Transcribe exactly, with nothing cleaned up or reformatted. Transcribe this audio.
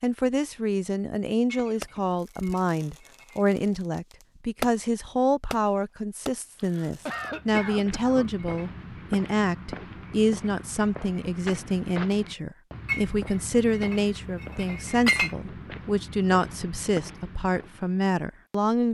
And for this reason, an angel is called a mind, or an intellect, because his whole power consists in this. Now the intelligible, in act, is not something existing in nature, if we consider the nature of things sensible, which do not subsist apart from matter. Long